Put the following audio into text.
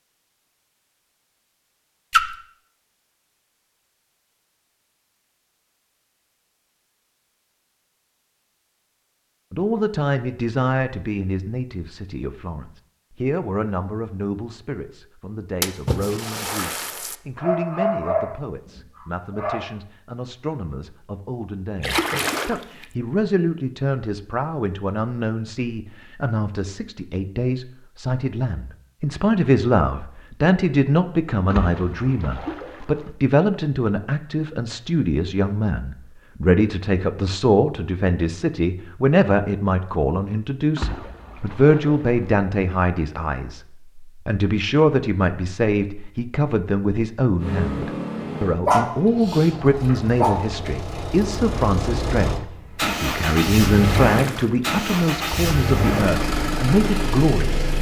And all the time he desired to be in his native city of Florence. Here were a number of noble spirits from the days of Rome and Greece, including many of the poets, mathematicians, and astronomers of olden days. So he resolutely turned his prow into an unknown sea, and after 68 days sighted land. In spite of his love, Dante did not become an idle dreamer, but developed into an active and studious young man, ready to take up the sword to defend his city whenever it might call on him to do so. But Virgil bade Dante hide his eyes, and to be sure that he might be saved, he covered them with his own hand. In all Great Britain's naval history is Sir Francis Drake, who carried England's flag to the uttermost corners of the earth and made it glorious.